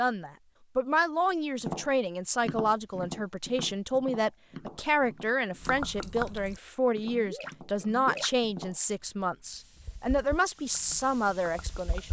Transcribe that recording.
done that. But my long years of training in psychological interpretation told me that a character and a friendship built during 40 years does not change in 6 months, and that there must be some other explanation.